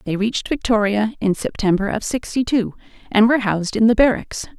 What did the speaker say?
They reached Victoria in September of '62 and were housed in the barracks.